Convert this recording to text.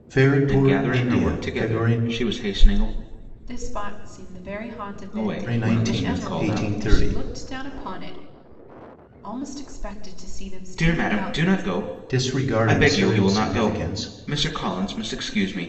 and gathering her work together, she was hastening away. This spot seemed the very haunted bed. 1830. She looked down upon it, almost expected to see them. Dear madam, do not go. Disregarding I beg you will not go. Mr. Collins must excuse me.